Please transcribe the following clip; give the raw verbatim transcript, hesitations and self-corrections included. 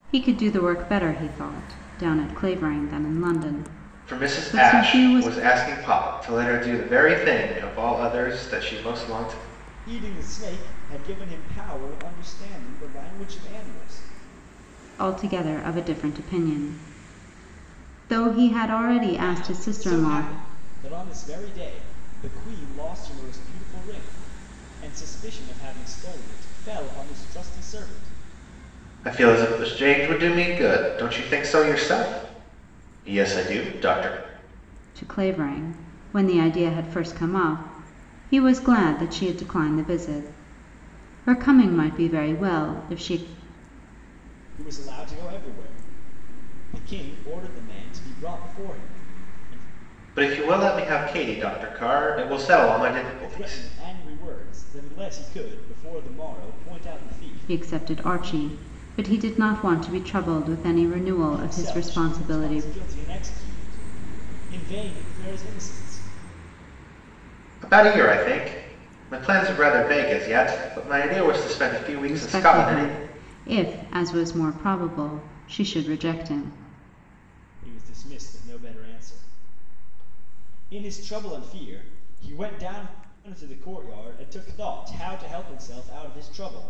He could do the work better, he thought, down at Clavering than in London. For Missus But Ashe was, was asking Papa to let her do the very thing of all others that she most longed to. Eating the snake had given him power of understanding the language of animals. Altogether of a different opinion. Though he had already asked his sister-in-law so that on this very day the Queen lost her most beautiful ring, and suspicion of having stolen it fell on his trusty servant. I feel as if the exchange would do me good. Don't you think so yourself? Yes, I do, Doctor. To Clavering, when the idea had first come up, he was glad that she had declined the visit. Her coming might be very well if she... He was allowed to go everywhere. The king ordered the man to be brought before him. But if you will let me have Katie, Doctor Carr, it will settle all my difficulties. Threatened angry words that unless he could, before the morrow, point out the thief. He accepted Archie, but he did not want to be troubled with any renewal of his responsibility. In vain he declares innocence. About a year, I think. My plans are rather vague as yet, but my idea was to spend a few weeks in Scotland. If, as was more probable, she should reject him. He was dismissed with no better answer. In his trouble and fear, he went down into the courtyard and took thought how to help himself out of his trouble.